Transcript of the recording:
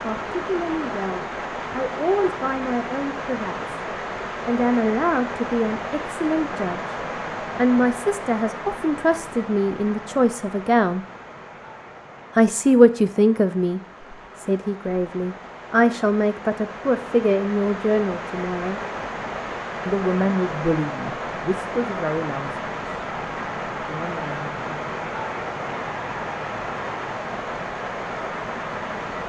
particularly well. I always buy my own products, and am allowed to be an excellent judge, and my sister has often trusted me in the choice of a gown. I see what you think of me, said he gravely. I shall make but a poor figure in your journal tomorrow. The woman would bully you. This was a very long speech.